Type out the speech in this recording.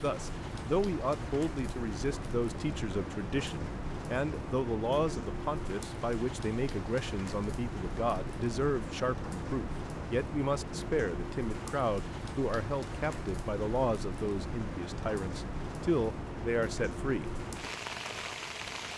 Thus, though we ought boldly to resist those teachers of tradition, and though the laws of the pontiffs by which they make aggressions on the people of God deserve sharp reproof, yet we must spare the timid crowd who are held captive by the laws of those impious tyrants, till they are set free.